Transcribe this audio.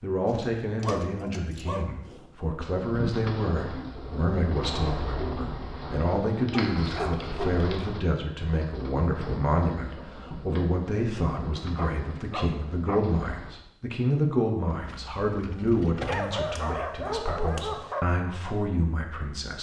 They were all taken in by the image of the king, for clever as they were, Mermaid was still a queen, and all they could do was put the fairy of the desert to make a wonderful monument over what they thought was the grave of the king of the gold mines. The king of the gold mines hardly knew what answer to make to this proposal. "I'm for you, my princess,"